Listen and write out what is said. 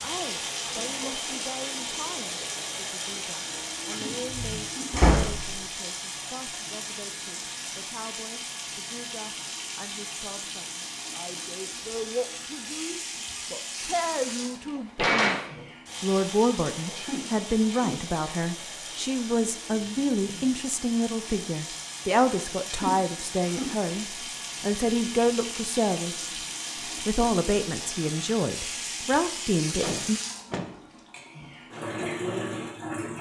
Oh, they must be there in time, said the zebra, and they all made their way from the place as fast as ever they could, the cowboy, the bluegrass, and his 12 friends. I don't know what to do, but tear you to pieces. Lord Warburton had been right about her. She was a really interesting little figure. The eldest got tired of staying at home and said he'd go look for service. With all abatements he enjoyed, Ralph deemed it